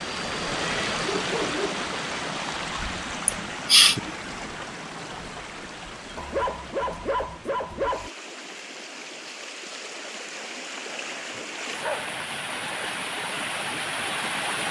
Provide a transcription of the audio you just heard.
(no speech)